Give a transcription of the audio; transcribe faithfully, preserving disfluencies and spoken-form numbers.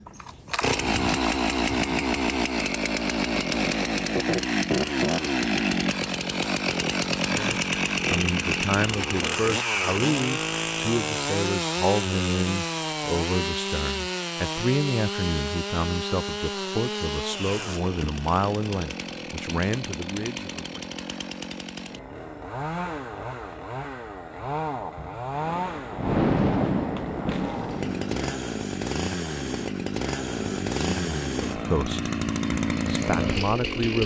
From the time of his first halloo, two of the sailors hauled him in over the stern. At three in the afternoon he found himself at the foot of a slope more than a mile in length, which ran to the ridge of a great coast, spasmodically